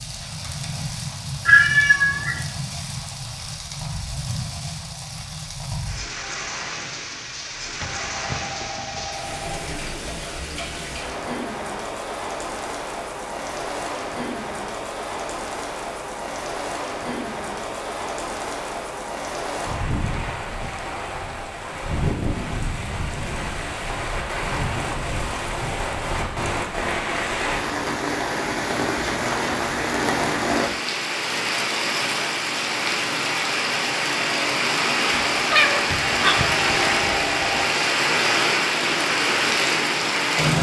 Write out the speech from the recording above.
(no speech)